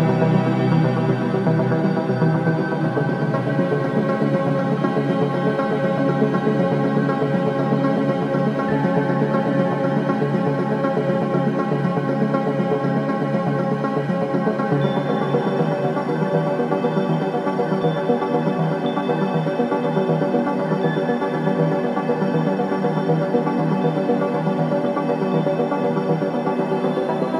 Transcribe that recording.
(no speech)